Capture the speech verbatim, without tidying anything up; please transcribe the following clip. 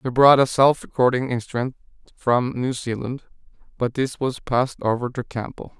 We brought a self-recording instrument from New Zealand, but this was passed over to Campbell.